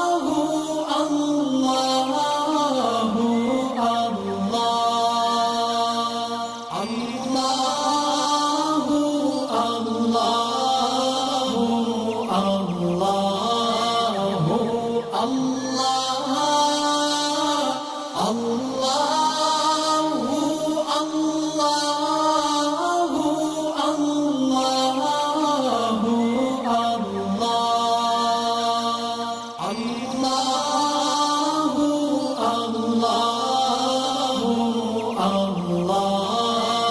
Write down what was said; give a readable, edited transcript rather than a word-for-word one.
(no speech)